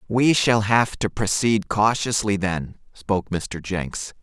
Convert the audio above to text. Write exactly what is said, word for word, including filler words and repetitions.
"We shall have to proceed cautiously then," spoke Mister Jenks.